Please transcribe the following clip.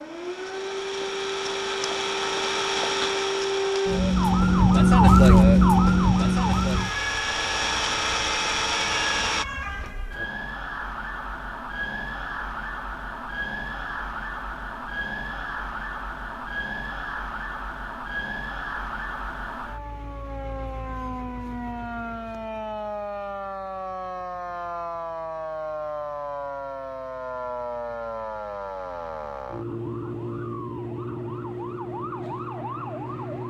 That sounded like